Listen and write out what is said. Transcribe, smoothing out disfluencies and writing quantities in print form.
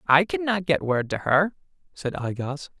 I cannot get word to her, said Aygaz.